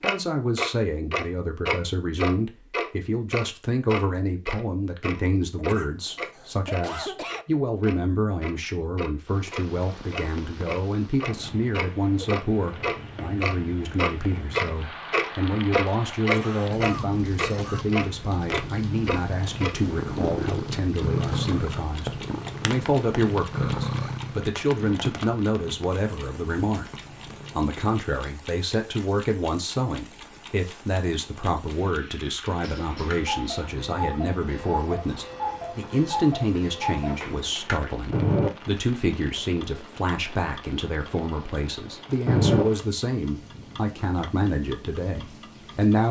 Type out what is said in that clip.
"As I was saying," the other professor resumed, "if you'll just think over any poem that contains the words, such as, 'You well remember, I am sure, when first your wealth began to go, and people sneered at one so poor, I never used Mary Peter so, and when you'd lost your little all and found yourself a thing despised, I need not ask you to recall how tenderly I sympathized.' You may fold up your work, girls." But the children took no notice whatever of the remark. On the contrary, they set to work at once sewing, if that is the proper word to describe an operation such as I had never before witnessed. The instantaneous change was startling. The two figures seemed to flash back into their former places. The answer was the same: "I cannot manage it today." And now